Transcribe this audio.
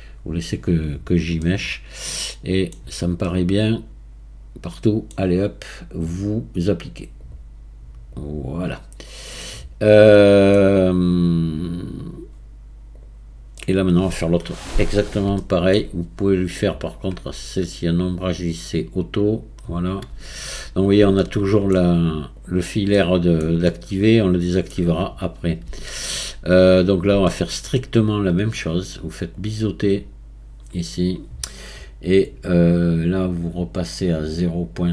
Vous laissez que j'y mèche. Et ça me paraît bien. Partout, allez hop, vous appliquez. Voilà. Et là maintenant on va faire l'autre exactement pareil. Vous pouvez lui faire par contre à celle-ci un ombrage lissé auto. Voilà. Donc vous voyez, on a toujours le filaire d'activer, on le désactivera après. Donc là on va faire strictement la même chose. Vous faites biseauter ici et là vous repassez à 0.5.